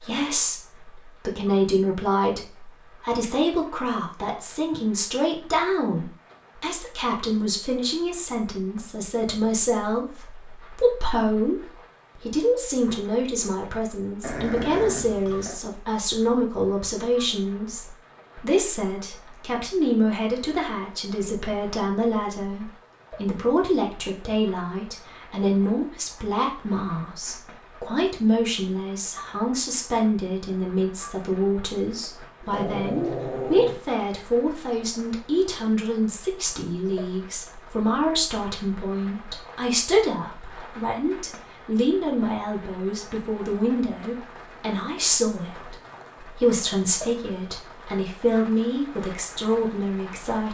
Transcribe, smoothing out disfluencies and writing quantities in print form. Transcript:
"Yes," the Canadian replied. "A disabled craft that's sinking straight down." As the captain was finishing his sentence, I said to myself, "What poem?" He didn't seem to notice my presence, and began a series of astronomical observations. This said, Captain Nemo headed to the hatch and disappeared down the ladder. In the broad electric daylight, an enormous black mass, quite motionless, hung suspended in the midst of the waters. By then, we had fared 4,860 leagues from our starting point. I stood up, and leaned on my elbows before the window, and I saw it. He was transfigured, and he filled me with extraordinary excitement.